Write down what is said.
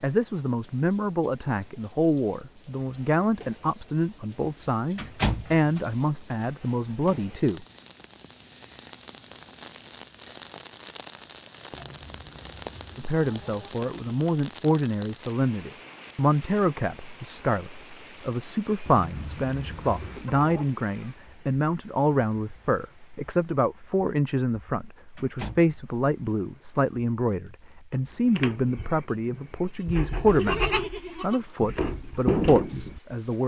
As this was the most memorable attack in the whole war, the most gallant and obstinate on both sides, and, I must add, the most bloody too. Prepared himself for it with a more than ordinary solemnity. Montero cap was scarlet, of a superfine Spanish cloth, dyed in grain, and mounted all round with fur, except about 4 inches in the front, which was faced with a light blue, slightly embroidered, and seemed to have been the property of a Portuguese quartermaster, not of foot, but of horse, as the word